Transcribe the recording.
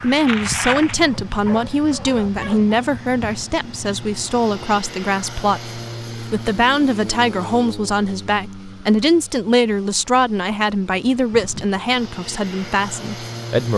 The man was so intent upon what he was doing that he never heard our steps as we stole across the grass plot. With the bound of a tiger, Holmes was on his back, and an instant later Lestrade and I had him by either wrist and the handcuffs had been fastened.